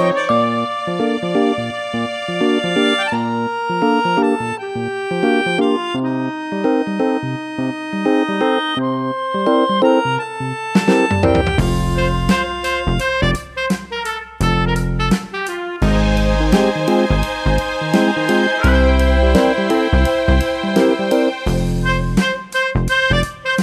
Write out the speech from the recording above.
(no speech)